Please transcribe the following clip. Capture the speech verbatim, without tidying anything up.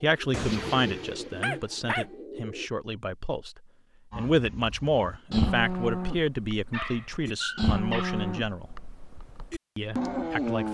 He actually couldn't find it just then, but sent it him shortly by post, and with it much more, in fact what appeared to be a complete treatise on motion in general. Yeah, act like